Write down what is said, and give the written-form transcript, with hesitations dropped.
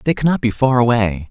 They cannot be far away.